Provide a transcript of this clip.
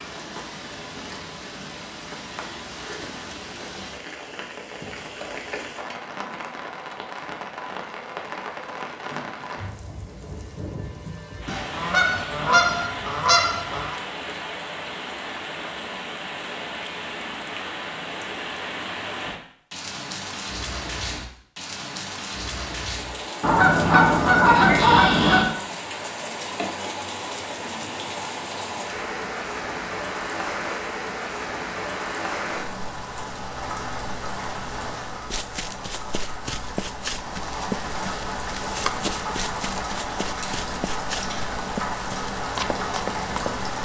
(no speech)